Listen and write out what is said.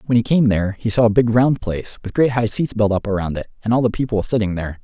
When he came there, he saw a big round place with great high seats built up around it, and all the people sitting there.